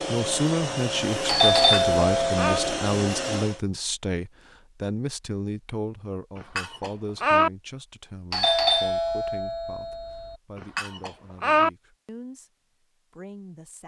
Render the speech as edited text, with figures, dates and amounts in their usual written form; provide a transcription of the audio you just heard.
No sooner had she expressed her delight in Mr. Allen's lengthened stay than Miss Tilney told her of her father's having just determined on quitting Bath by the end of another week. Bring the